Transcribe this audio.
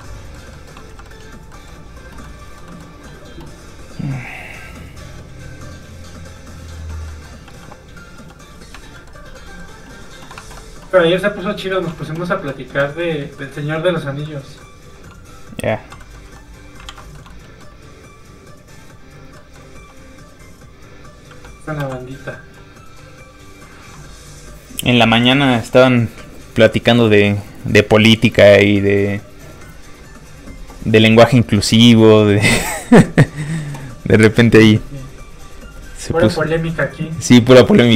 Pero ayer se puso chido, nos pusimos a platicar del Señor de los Anillos. Ya. Con la bandita. En la mañana estaban platicando de política y de lenguaje inclusivo, de repente ahí. Pura polémica aquí. Sí, pura polémica.